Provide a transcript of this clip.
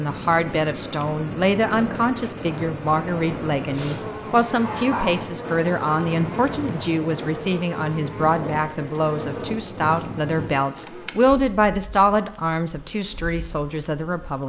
On the hard bed of stone lay the unconscious figure of Marguerite Blakeney, while some few paces further on the unfortunate Jew was receiving on his broad back the blows of two stout leather belts, wielded by the stolid arms of two sturdy soldiers of the Republic.